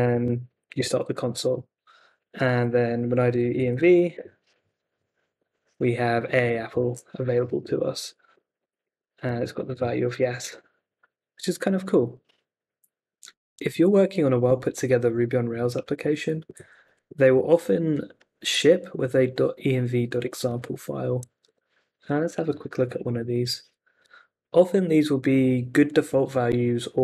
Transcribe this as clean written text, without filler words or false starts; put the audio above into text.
and you start the console. And then when I do env, we have a apple available to us, and it's got the value of yes, which is kind of cool. If you're working on a well put together Ruby on Rails application, they will often ship with a .env.example file. Let's have a quick look at one of these. Often these will be good default values